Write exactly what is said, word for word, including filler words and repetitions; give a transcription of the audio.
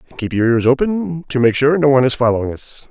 Keep your ears open to make sure no one is following us.